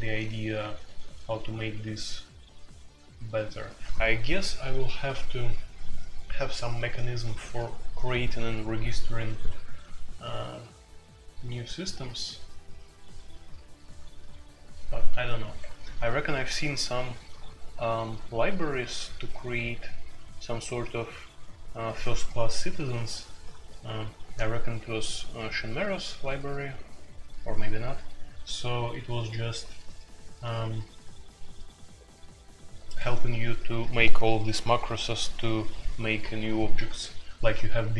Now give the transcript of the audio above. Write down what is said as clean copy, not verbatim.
the idea how to make this better. I guess I will have to have some mechanism for creating and registering new systems, but I don't know. I reckon I've seen some libraries to create some sort of first-class citizens. I reckon it was Shinmero's library, or maybe not. So it was just helping you to make all these macros to make new objects, like you have